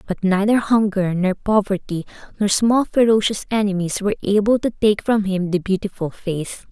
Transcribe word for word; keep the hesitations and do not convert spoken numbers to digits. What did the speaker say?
But neither hunger, nor poverty, nor small ferocious enemies were able to take from him the beautiful face.